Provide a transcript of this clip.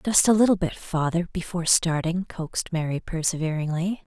Just a little bit, Father, before starting, coaxed Mary perseveringly.